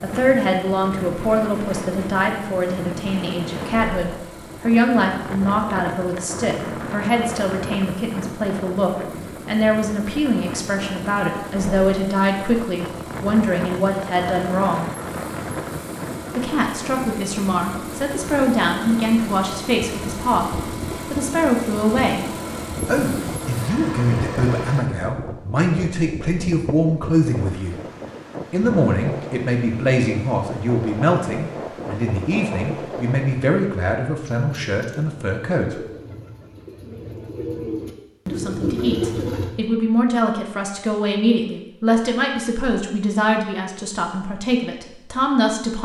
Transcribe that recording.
A third head belonged to a poor little puss that had died before it had attained the age of cathood. Her young life had been knocked out of her with a stick. Her head still retained the kitten's playful look, and there was an appealing expression about it, as though it had died quickly, wondering in what it had done wrong. The cat, struck with this remark, set the sparrow down and began to wash his face with his paw, but the sparrow flew away. "Oh, if you are going to Ober-Ammergau, mind you take plenty of warm clothing with you. In the morning it may be blazing hot and you will be melting, and in the evening you may be very glad of a flannel shirt and a fur coat." "Of something to eat. It would be more delicate for us to go away immediately, lest it might be supposed we desired to be asked to stop and partake of it." Tom thus departed.